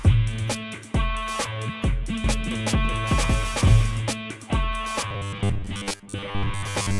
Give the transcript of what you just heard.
(no speech)